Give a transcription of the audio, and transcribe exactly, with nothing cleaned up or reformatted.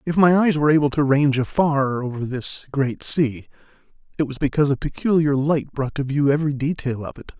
If my eyes were able to range afar over this great sea, it was because a peculiar light brought to view every detail of it.